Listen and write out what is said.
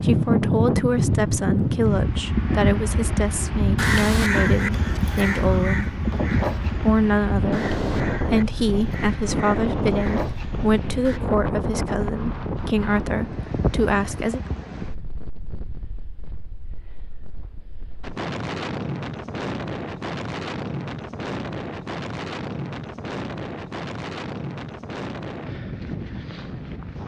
She foretold to her stepson, Kilhuch, that it was his destiny to marry a maiden named Olwen, or none other, and he, at his father's bidding, went to the court of his cousin, King Arthur, to ask as a